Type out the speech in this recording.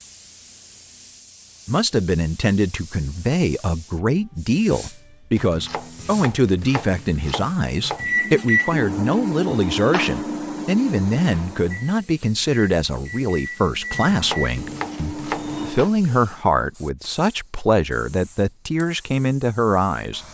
must have been intended to convey a great deal, because, owing to the defect in his eyes, it required no little exertion, and even then could not be considered as a really first-class wink. Filling her heart with such pleasure that the tears came into her eyes,